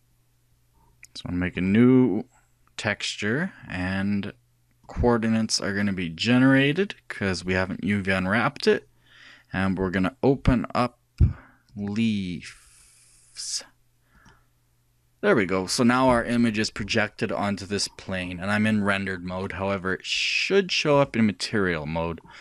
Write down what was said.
So I'm going to make a new texture, and coordinates are going to be generated because we haven't UV unwrapped it. And we're going to open up leaves. There we go. So now our image is projected onto this plane, and I'm in rendered mode. However, it should show up in material mode.